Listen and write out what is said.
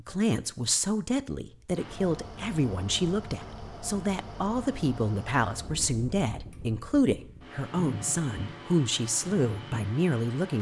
glance was so deadly that it killed everyone she looked at, so that all the people in the palace were soon dead, including her own son, whom she slew by merely looking